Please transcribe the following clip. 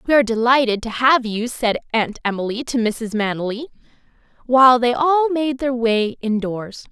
"We are delighted to have you," said Aunt Emily to Mrs. Manily, while they all made their way indoors.